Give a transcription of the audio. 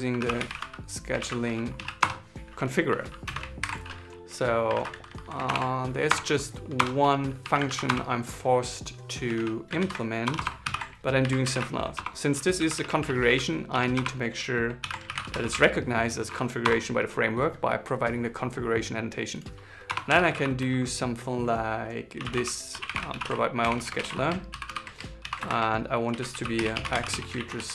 using the scheduling configurer. So there's just one function I'm forced to implement, but I'm doing something else. Since this is a configuration, I need to make sure that it's recognized as configuration by the framework by providing the configuration annotation. And then I can do something like this, provide my own scheduler. And I want this to be an execute